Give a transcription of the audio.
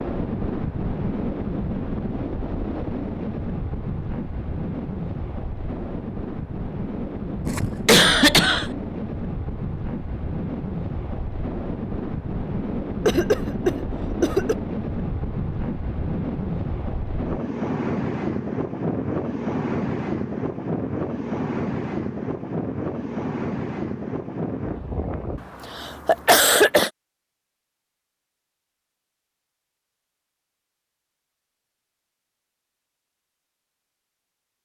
(no speech)